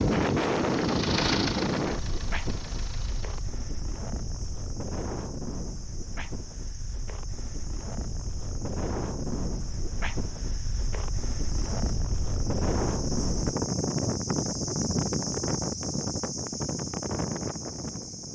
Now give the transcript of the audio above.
(no speech)